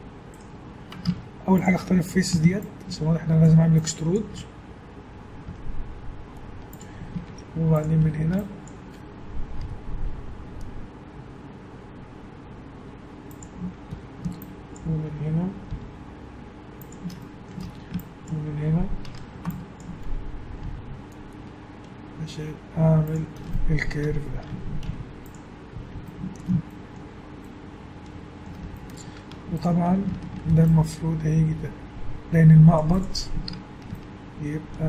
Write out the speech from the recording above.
اول حاجه اختار الفيسز ديت، بس واضح ان انا لازم اعمل اكسترود، وبعدين من هنا ومن هنا ومن هنا عشان اعمل الكيرف ده. وطبعا ده المفروض هيجي ده، لان المقبض يبقى